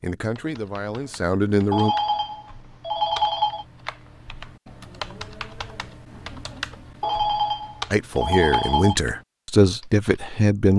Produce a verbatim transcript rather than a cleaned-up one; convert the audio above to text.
In the country, the violin sounded in the room. Delightful here in winter, as if it had been